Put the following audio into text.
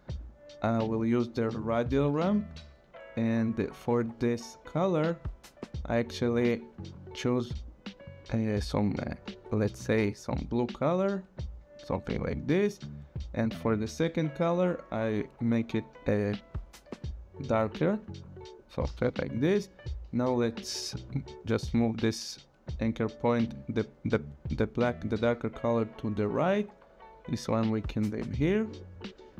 I will use the radial ramp, and for this color I actually choose some let's say some blue color, something like this. And for the second color I make it darker, something like this. Now let's just move this anchor point, the darker color to the right. This one we can leave here.